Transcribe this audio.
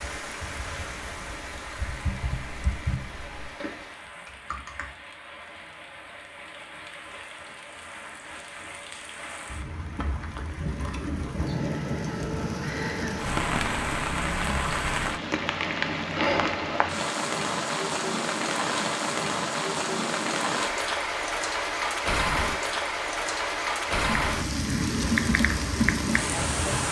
(no speech)